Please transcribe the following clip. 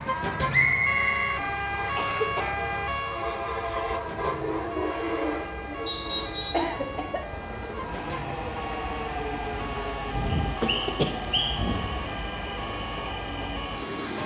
(no speech)